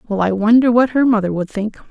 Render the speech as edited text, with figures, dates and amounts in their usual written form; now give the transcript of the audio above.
Well, I wonder what her mother would think.